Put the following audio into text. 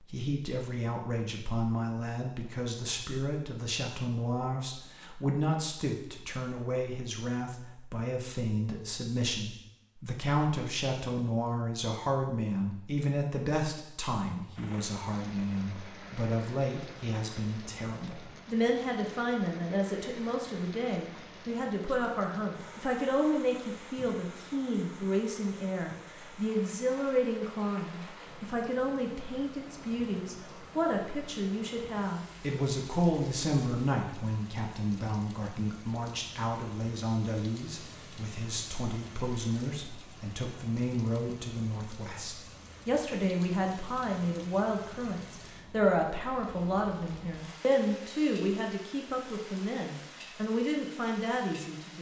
He heaped every outrage upon my lad because the spirit of the Chateau Noirs would not stoop to turn away his wrath by a feigned submission. The Count of Chateau Noir is a hard man; even at the best time he was a hard man, but of late he has been terrible. The men had to find them, and as it took most of the day, we had to put off our hunt. If I could only make you feel the keen, bracing air, the exhilarating climb, if I could only paint its beauties, what a picture you should have. It was a cold December night when Captain Baumgarten marched out of Les Andelys with his 20 prisoners and took the main road to the northwest. Yesterday we had pie made of wild currants. There are a powerful lot of them here. Then, too, we had to keep up with the men, and we didn't find that easy to do.